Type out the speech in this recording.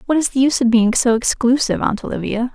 What is the use of being so exclusive, Aunt Olivia?